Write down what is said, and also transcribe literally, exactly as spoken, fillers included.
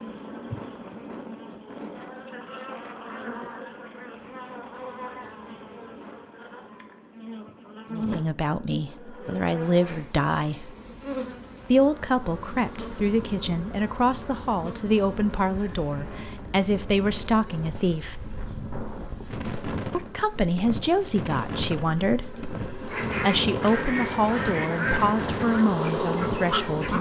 Anything about me, whether I live or die. The old couple crept through the kitchen and across the hall to the open parlor door, as if they were stalking a thief. What company has Josie got, she wondered, as she opened the hall door and paused for a moment on the threshold to